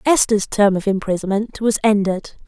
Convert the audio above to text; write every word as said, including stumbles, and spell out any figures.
Esther's term of imprisonment was ended.